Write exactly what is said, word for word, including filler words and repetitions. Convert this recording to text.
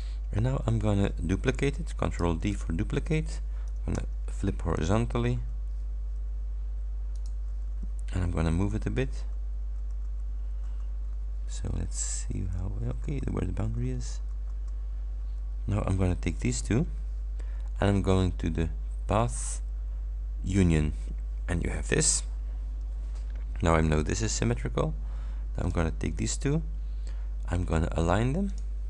And now I'm gonna duplicate it, control D for duplicate. I'm gonna flip horizontally, and I'm gonna move it a bit. So let's see how, okay, where the boundary is. Now I'm gonna take these two, and I'm going to the path union, and you have this. Now I know this is symmetrical. Now I'm gonna take these two, I'm gonna align them,